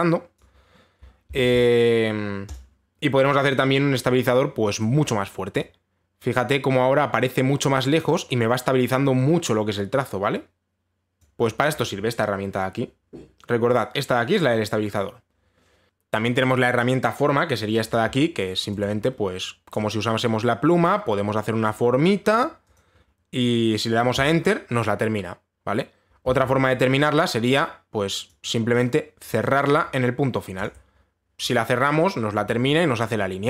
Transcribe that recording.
Y podremos hacer también un estabilizador pues mucho más fuerte. Fíjate cómo ahora aparece mucho más lejos y me va estabilizando mucho lo que es el trazo, ¿vale? Pues para esto sirve esta herramienta de aquí. Recordad, esta de aquí es la del estabilizador. También tenemos la herramienta forma, que sería esta de aquí, que es simplemente, pues, como si usásemos la pluma, podemos hacer una formita y si le damos a Enter, nos la termina, ¿vale? Otra forma de terminarla sería, pues, simplemente cerrarla en el punto final. Si la cerramos, nos la termina y nos hace la línea.